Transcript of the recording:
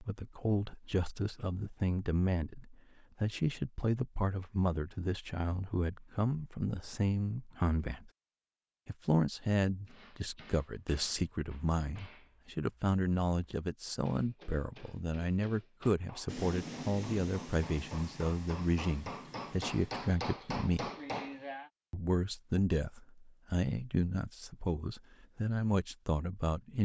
but the cold justice of the thing demanded that she should play the part of mother to this child who had come from the same convent. If Florence had discovered this secret of mine, I should have found her knowledge of it so unbearable that I never could have supported all the other privations of the regime that she extracted from me. Worse than death. I do not suppose that I much thought about